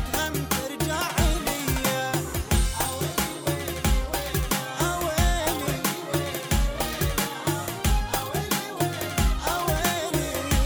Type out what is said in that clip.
(no speech)